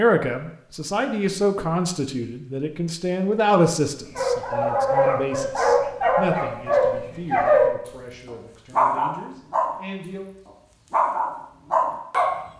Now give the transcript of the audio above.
America, society is so constituted that it can stand without assistance on its own basis. Nothing is to be feared or pressure of external dangers, and deal